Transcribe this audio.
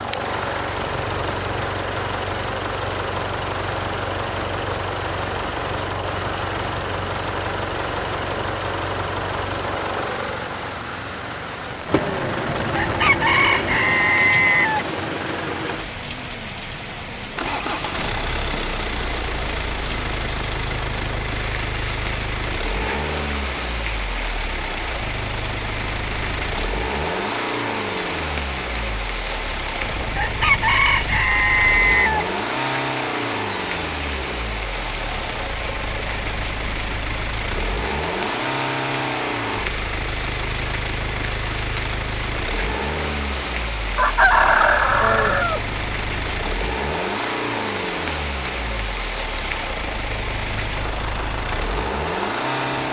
(no speech)